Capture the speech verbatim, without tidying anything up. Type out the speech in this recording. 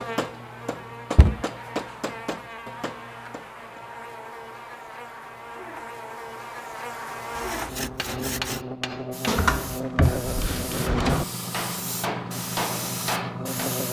(no speech)